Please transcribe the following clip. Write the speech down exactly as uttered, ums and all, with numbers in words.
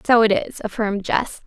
So it is, affirmed Jess.